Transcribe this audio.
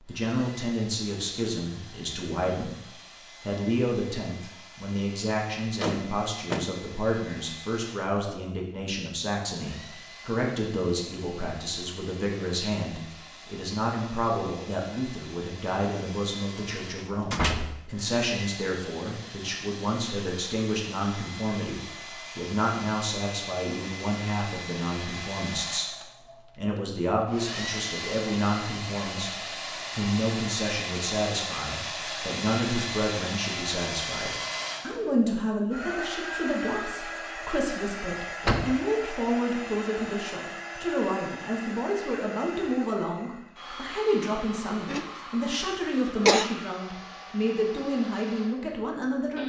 The general tendency of schism is to widen. Had Leo X, when the exactions and impostures of the partners first roused the indignation of Saxony, corrected those evil practices with a vigorous hand, it is not improbable that Luther would have died in the bosom of the Church of Rome. Concessions, therefore, which would once have extinguished nonconformity, would not now satisfy even one half of the nonconformists, and it was the obvious interest of every nonconformist whom no concession would satisfy, that none of his brethren should be satisfied. "I'm going to have a look at the ship through the glass," Chris whispered, and moved forward closer to the shore. After a while, as the boys were about to move along, a heavy dropping sound and the shattering of the marshy ground made the two in hiding look at one another a